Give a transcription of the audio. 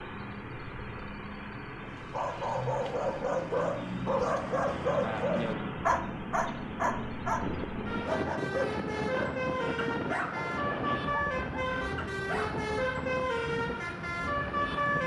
(no speech)